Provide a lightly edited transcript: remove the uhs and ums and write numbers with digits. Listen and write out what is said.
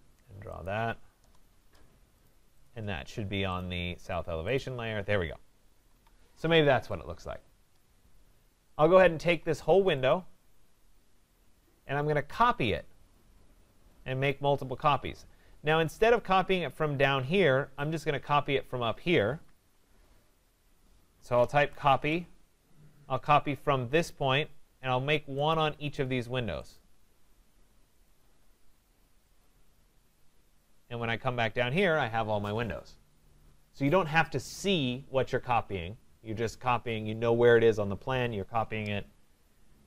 And draw that. And that should be on the south elevation layer. There we go. So maybe that's what it looks like. I'll go ahead and take this whole window, and I'm going to copy it and make multiple copies. Now, instead of copying it from down here, I'm just going to copy it from up here. So I'll type copy. I'll copy from this point, and I'll make one on each of these windows. And when I come back down here, I have all my windows. So you don't have to see what you're copying. You're just copying. You know where it is on the plan. You're copying it.